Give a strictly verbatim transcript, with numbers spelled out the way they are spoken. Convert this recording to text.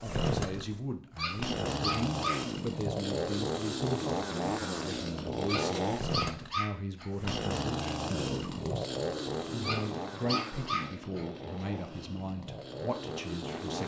emphasize you would actually, but there's more the, the sort of voices and how he's brought up he's made great picking before he made up his mind what to choose for